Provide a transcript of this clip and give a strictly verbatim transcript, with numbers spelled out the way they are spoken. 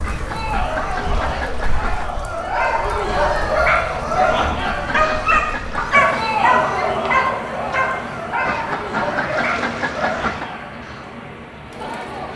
(no speech)